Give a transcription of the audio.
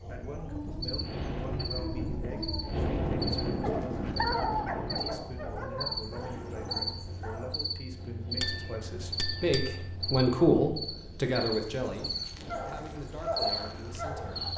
Add 1 cup of milk, 1 well-beaten egg, 3 tablespoons of butter, 1 teaspoon of vanilla or lemon flavouring, and a level teaspoon of mixed spices. Bake when cool, together with jelly, having the dark layer in the center.